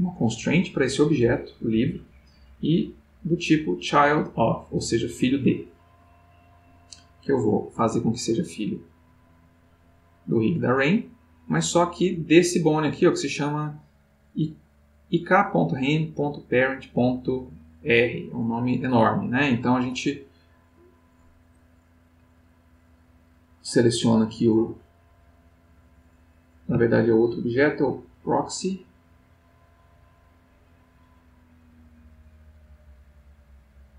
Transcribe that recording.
uma constraint para esse objeto, o livro, e do tipo child of, ou seja, filho de, que eu vou fazer com que seja filho do Rig da Rain, mas só que desse bone aqui, ó, que se chama ik.hen.parent.r, é um nome enorme, né? Então a gente seleciona aqui na verdade é outro objeto, é o proxy,